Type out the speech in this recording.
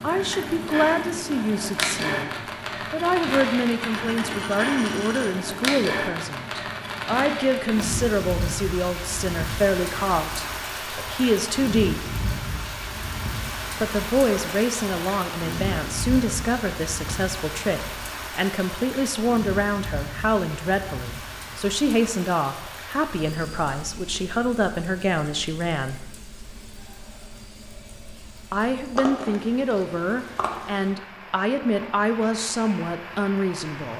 I should be glad to see you succeed, but I have heard many complaints regarding the order in school at present. I'd give considerable to see the old sinner fairly caught. He is too deep. But the boys racing along in advance soon discovered this successful trick and completely swarmed around her, howling dreadfully. So she hastened off, happy in her prize, which she huddled up in her gown as she ran. I have been thinking it over, and I admit I was somewhat unreasonable.